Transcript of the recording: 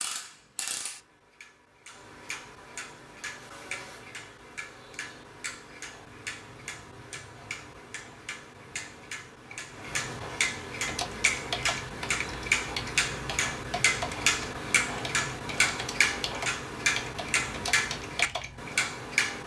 (no speech)